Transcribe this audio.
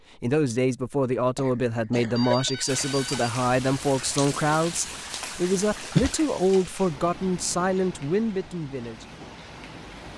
In those days before the automobile had made the marsh accessible to the Hyde and Folkestone crowds, it was a little old, forgotten, silent, wind-bitten village.